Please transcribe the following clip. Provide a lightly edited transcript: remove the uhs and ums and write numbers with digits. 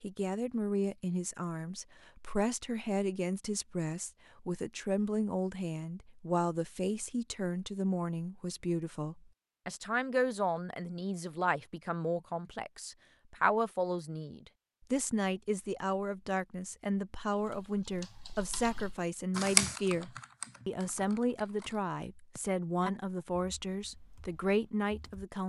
He gathered Maria in his arms, pressed her head against his breast with a trembling old hand, while the face he turned to the morning was beautiful. As time goes on and the needs of life become more complex, power follows need. This night is the hour of darkness and the power of winter, of sacrifice and mighty fear. The assembly of the tribe, said one of the foresters, the great night of the council.